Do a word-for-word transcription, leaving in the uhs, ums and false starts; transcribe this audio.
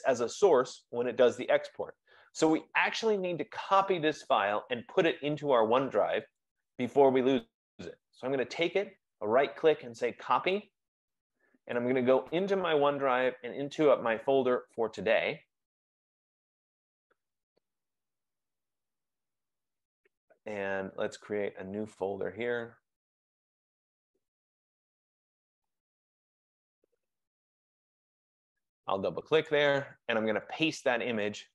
as a source when it does the export. So we actually need to copy this file and put it into our OneDrive before we lose it. So I'm going to take it, a right click and say copy, and I'm going to go into my OneDrive and into my folder for today. And let's create a new folder here. I'll double click there, and I'm going to paste that image